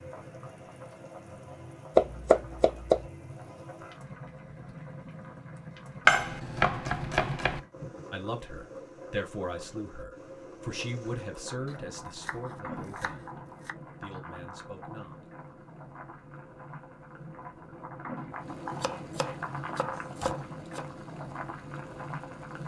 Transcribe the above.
I loved her, therefore I slew her, for she would have served as the sport of the whole band. The old man spoke not.